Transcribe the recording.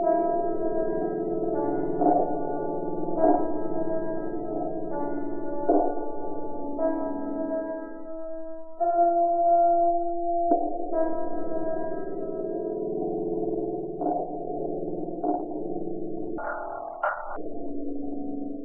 (no speech)